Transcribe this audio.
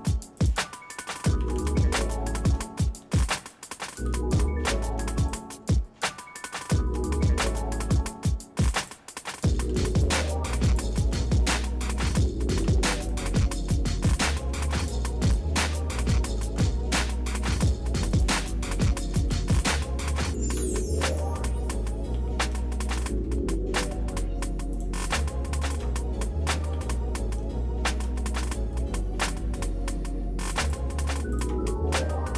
(no speech)